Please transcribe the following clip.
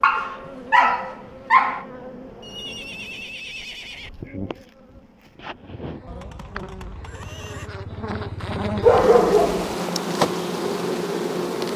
(no speech)